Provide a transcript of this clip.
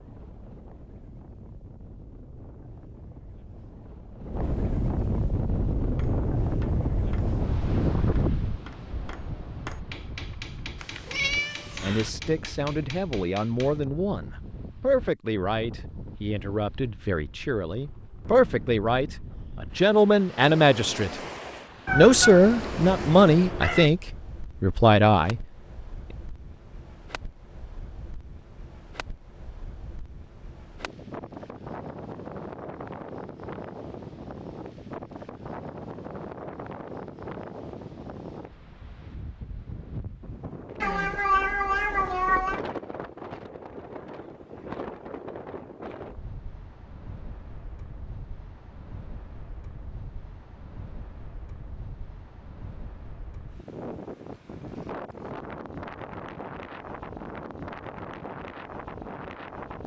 And his stick sounded heavily on more than one. "Perfectly right," he interrupted very cheerily. "Perfectly right. A gentleman and a magistrate." "No, sir, not money, I think," replied I.